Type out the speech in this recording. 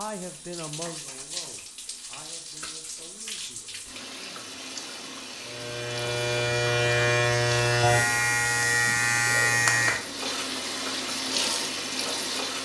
I have been among I have been with so many people.